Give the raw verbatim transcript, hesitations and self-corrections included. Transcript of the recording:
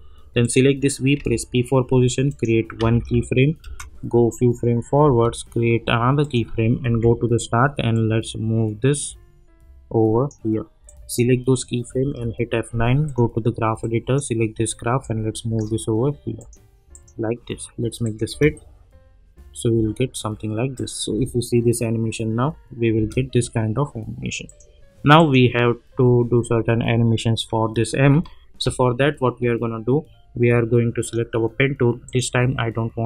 Then select this V, press P four position, create one keyframe, go few frame forwards, create another keyframe and go to the start, and let's move this over here. Select those keyframe and hit F nine, go to the graph editor, select this graph and let's move this over here like this. Let's make this fit, so we'll get something like this. So if you see this animation now, we will get this kind of animation. Now we have to do certain animations for this M. So for that, what we are gonna do, we are going to select our pen tool. This time I don't want